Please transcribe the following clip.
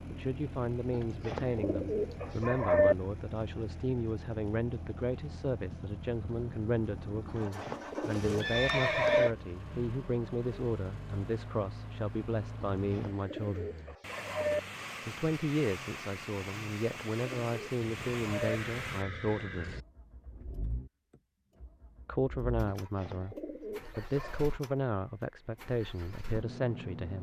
Should you find the means of retaining them, remember, my lord, that I shall esteem you as having rendered the greatest service that a gentleman can render to a queen, and in the day of my prosperity, he who brings me this order and this cross shall be blessed by me and my children. It is 20 years since I saw them, and yet whenever I have seen the king in danger, I have thought of this. 1/4 of an hour with Mazarin, but this 1/4 of an hour of expectation appeared a century to him.